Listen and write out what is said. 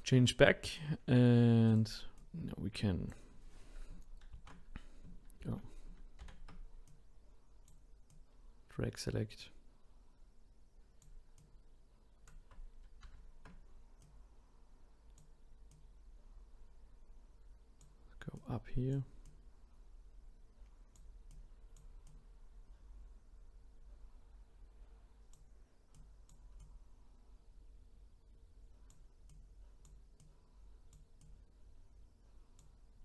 change back, and now we can drag select. Go up here.